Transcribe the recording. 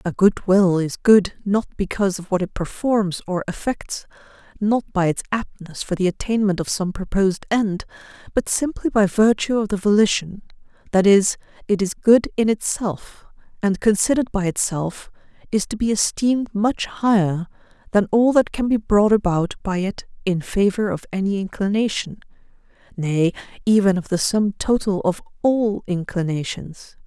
A good will is good not because of what it performs or affects, not by its aptness for the attainment of some proposed end, but simply by virtue of the volition. That is, it is good in itself, and considered by itself is to be esteemed much higher than all that can be brought about by it in favour of any inclination, nay, even of the sum total of all inclinations.